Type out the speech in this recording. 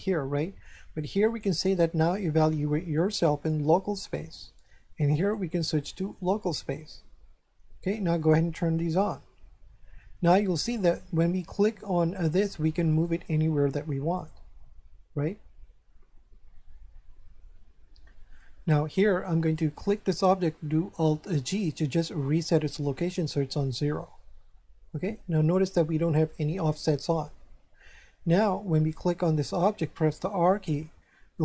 here, right? But here we can say that now evaluate yourself in local space. And here we can switch to local space. Okay, now go ahead and turn these on. Now you'll see that when we click on this, we can move it anywhere that we want, right? Now here, I'm going to click this object, do Alt-G to just reset its location so it's on 0. Okay, now notice that we don't have any offsets on. Now, when we click on this object, press the R key,